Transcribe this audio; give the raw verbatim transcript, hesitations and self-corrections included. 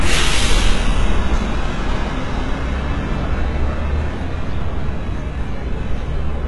(no speech)